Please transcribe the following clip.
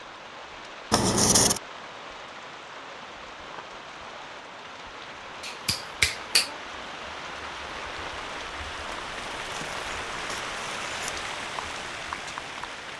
(no speech)